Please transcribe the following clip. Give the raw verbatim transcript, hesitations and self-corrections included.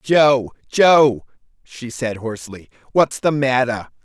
"Joe, Joe," she said hoarsely, "what's the matter?"